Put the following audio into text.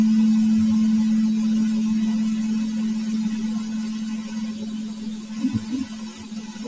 (no speech)